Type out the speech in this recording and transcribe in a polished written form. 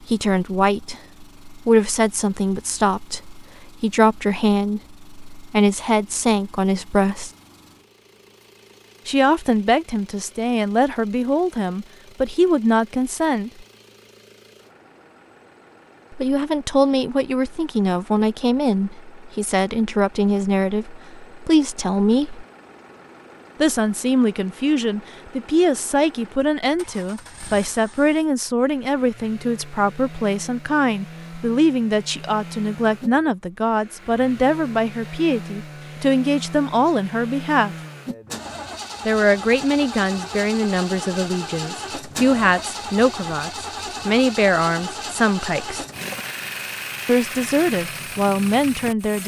He turned white, would have said something but stopped. He dropped her hand, and his head sank on his breast. She often begged him to stay and let her behold him, but he would not consent. "But you haven't told me what you were thinking of when I came in," he said, interrupting his narrative. "Please tell me." This unseemly confusion the pious Psyche put an end to by separating and sorting everything to its proper place and kind, believing that she ought to neglect none of the gods, but endeavor by her piety to engage them all in her behalf. There were a great many guns bearing the numbers of the legions, few hats, no cravats, many bare arms, some pikes. First deserted, while men turned their